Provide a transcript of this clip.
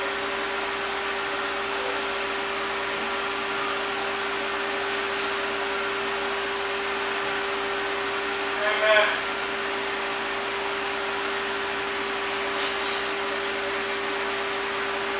(no speech)